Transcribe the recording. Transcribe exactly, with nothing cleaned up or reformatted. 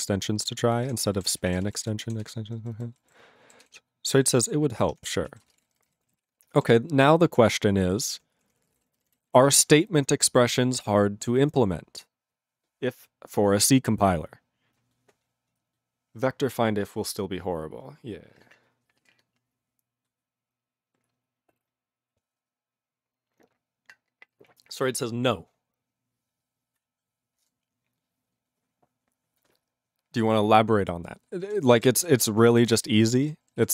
extensions to try instead of span extension extensions. Okay. So it says it would help, sure. Okay, now the question is, are statement expressions hard to implement? If for a C compiler. Vector find if will still be horrible. Yeah. Sorry, it says no. Do you want to elaborate on that? Like it's it's really just easy. It's